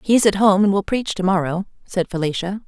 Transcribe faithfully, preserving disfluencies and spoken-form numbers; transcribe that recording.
"He's at home and will preach tomorrow," said Felicia.